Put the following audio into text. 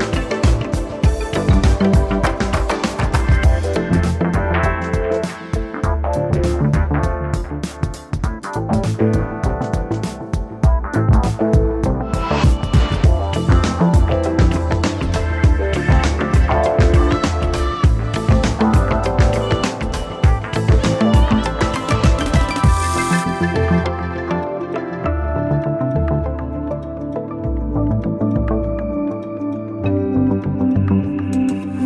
(no speech)